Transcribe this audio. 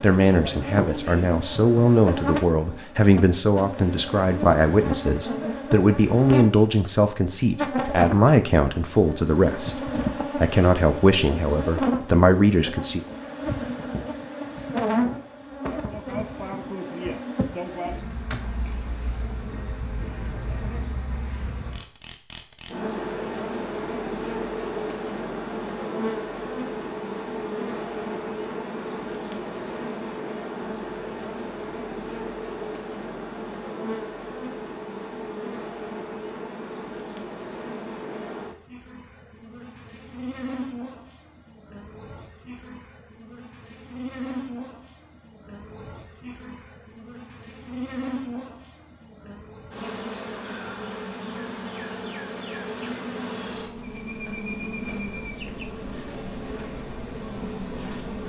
Their manners and habits are now so well known to the world, having been so often described by eyewitnesses, that it would be only indulging self-conceit to add my account in full to the rest. I cannot help wishing, however, that my readers could see.